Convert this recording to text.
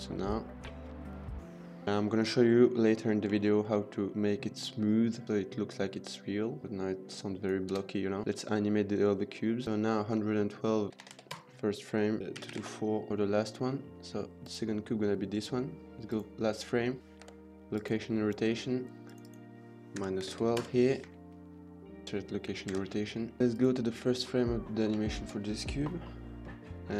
So now I'm gonna show you later in the video how to make it smooth so it looks like it's real, but now it sounds very blocky, you know. Let's animate the other cubes. So now 112 first frame, 224 for the last one. So the second cube gonna be this one. Let's go last frame, location and rotation, -12 here. Location and rotation. Let's go to the first frame of the animation for this cube, and